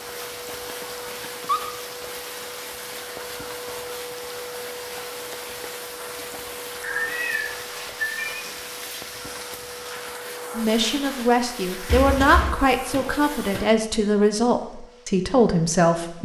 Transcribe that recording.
Mission of rescue. They were not quite so confident as to the result, he told himself.